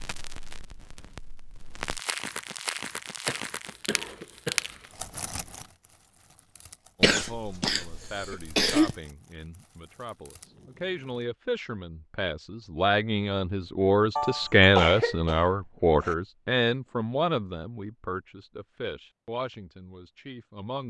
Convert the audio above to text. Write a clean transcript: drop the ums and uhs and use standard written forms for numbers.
Home from a Saturday shopping in Metropolis. Occasionally a fisherman passes, lagging on his oars to scan us and our quarters, and from one of them we purchased a fish. Washington was chief among